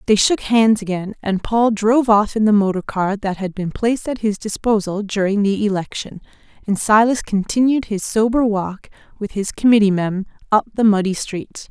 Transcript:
They shook hands again, and Paul drove off in the motor car that had been placed at his disposal during the election, and Silas continued his sober walk with his committee men up the muddy streets.